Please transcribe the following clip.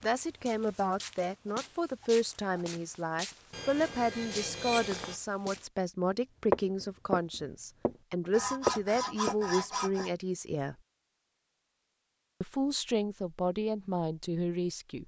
Thus it came about that, not for the first time in his life, Philip Hadden discarded the somewhat spasmodic prickings of conscience, and listened to that evil whispering at his ear. The full strength of body and mind to her rescue,